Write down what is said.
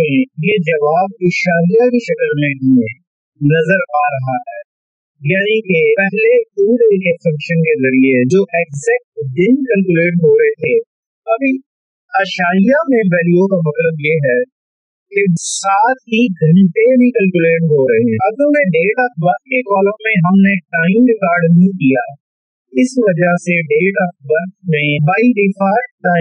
ये जवाब इशारिया की शक्ल में हमें नजर आ रहा है, यानी कि पहले पूरे के फंक्शन के जरिए जो एग्जैक्ट दिन कैलकुलेट हो रहे थे, अभी अशारिया में वैल्यू का मतलब ये है कि साथ ही घंटे भी कैलकुलेट हो रहे हैं। अगर में डेट ऑफ बर्थ के कॉलम में हमने टाइम रिकॉर्ड नहीं किया, इस वजह से डेट ऑफ बर्थ में बाय डिफॉल्ट